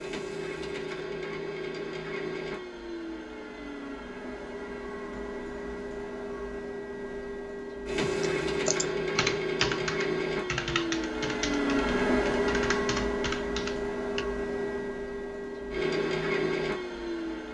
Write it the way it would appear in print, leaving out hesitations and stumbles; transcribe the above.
(no speech)